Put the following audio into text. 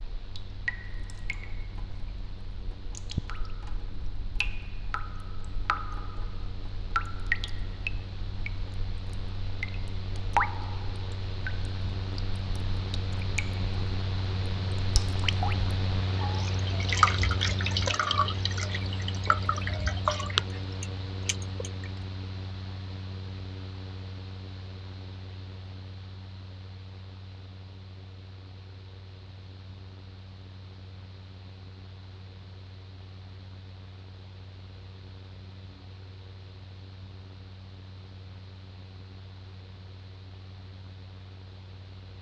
(no speech)